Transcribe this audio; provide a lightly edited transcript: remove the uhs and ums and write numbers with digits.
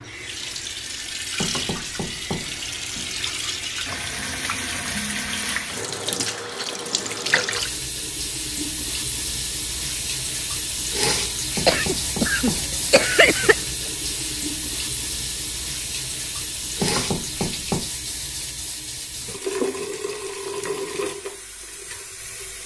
(no speech)